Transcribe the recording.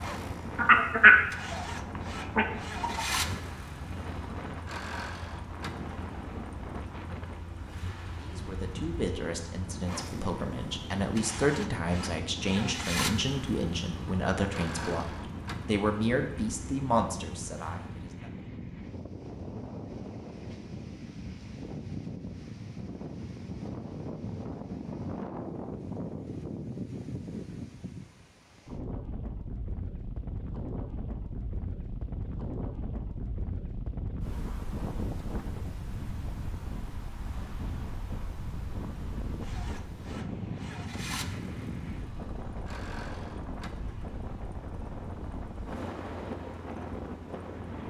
Two bitterest incidents of the pilgrimage, and at least 30 times I exchanged from engine to engine when other trains blocked. They were mere beastly monsters, said I.